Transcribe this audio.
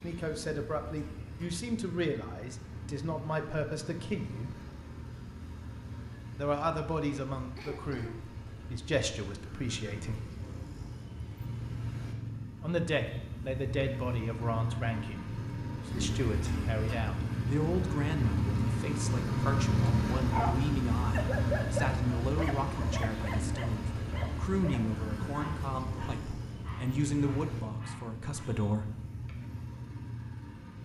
Miko said abruptly, "You seem to realize it is not my purpose to kill you. There are other bodies among the crew." His gesture was depreciating. On the deck lay the dead body of Rance Rankin, which the stewards had carried out. The old grandmother with a face like parchment on one gleaming eye sat in a low rocking chair by the stove, crooning over a corncob pipe and using the wood box for a cuspidor.